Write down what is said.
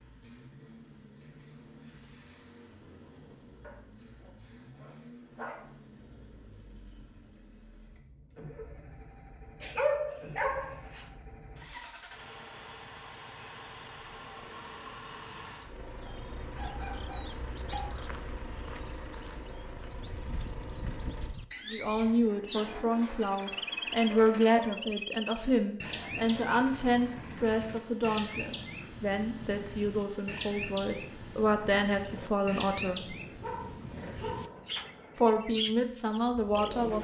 We all knew it for Stormcloud, and were glad of it, and of him, and the unfenced breast of the Dauntless. Then said Theodulf in a cold voice, "What then has befallen Otter?" For being midsummer, the water was